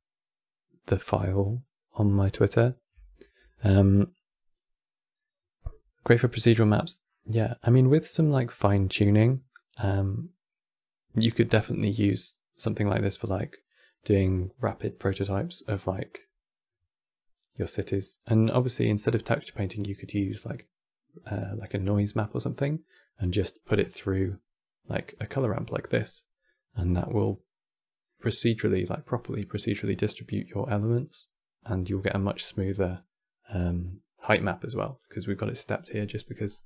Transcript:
the file on my Twitter. Great for procedural maps. Yeah, I mean, with some like fine tuning, you could definitely use something like this for like doing rapid prototypes of like your cities. And obviously instead of texture painting, you could use like a noise map or something and just put it through like a color ramp like this, and that will procedurally, like properly procedurally distribute your elements, and you'll get a much smoother height map as well, because we've got it stepped here just because